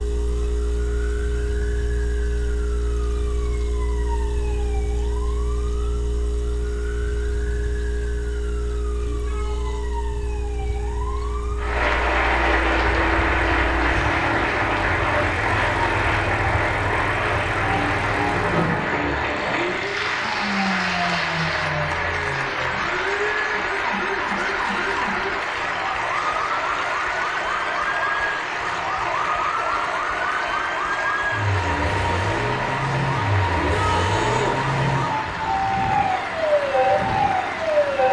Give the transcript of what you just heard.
(no speech)